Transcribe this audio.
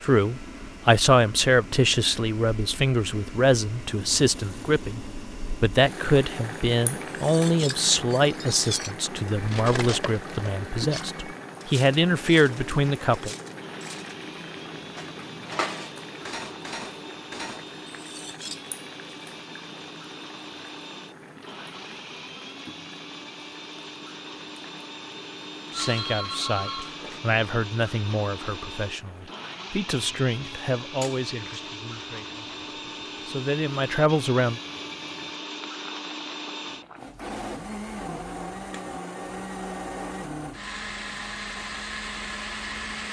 True, I saw him surreptitiously rub his fingers with resin to assist in the gripping, but that could have been only of slight assistance to the marvelous grip the man possessed. He had interfered between the couple. Sank out of sight, and I have heard nothing more of her professionally. Feats of strength have always interested me greatly, so that in my travels around